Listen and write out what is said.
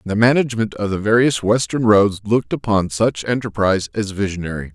The management of the various Western roads looked upon such enterprise as visionary.